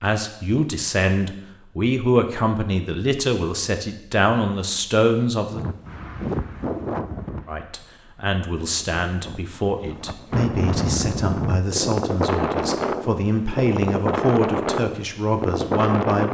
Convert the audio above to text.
As you descend, we who accompany the litter will set it down on the stones of the right, and will stand before it. Maybe it is set up by the Sultan's orders for the impaling of a horde of Turkish robbers one by